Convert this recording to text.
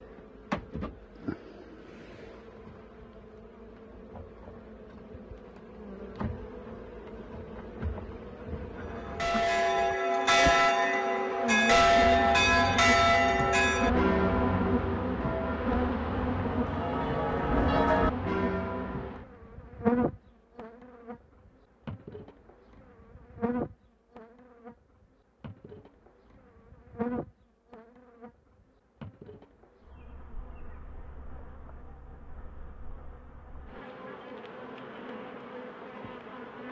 (no speech)